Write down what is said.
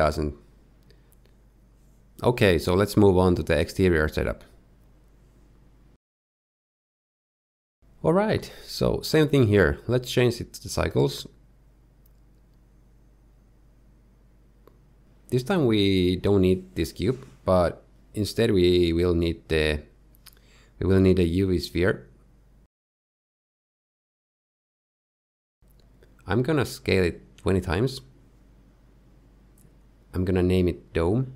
doesn't. Okay, so let's move on to the exterior setup. Alright, so same thing here. Let's change it to the cycles. This time we don't need this cube, but instead we will need a UV sphere. I'm gonna scale it 20 times. I'm gonna name it dome.